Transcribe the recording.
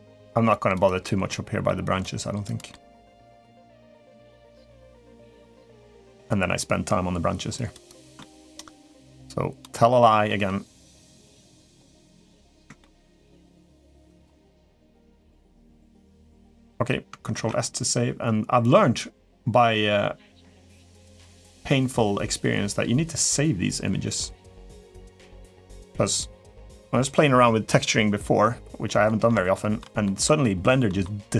I'm not going to bother too much up here by the branches, I don't think. And then I spend time on the branches here. So, tell a lie again. Okay, Control S to save. And I've learned by painful experience that you need to save these images. Because when I was playing around with texturing before, which I haven't done very often, and suddenly Blender just